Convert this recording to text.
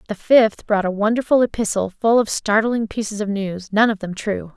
The fifth brought a wonderful epistle full of startling pieces of news, none of them true.